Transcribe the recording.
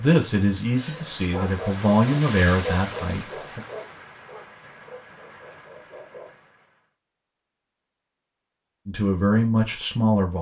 this, it is easy to see that if a volume of air at that height into a very much smaller volume